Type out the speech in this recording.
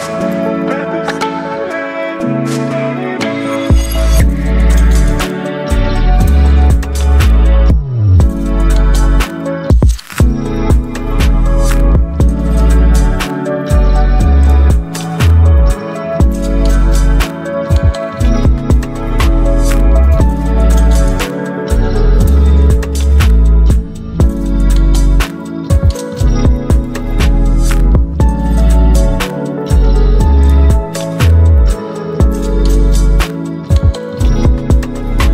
(no speech)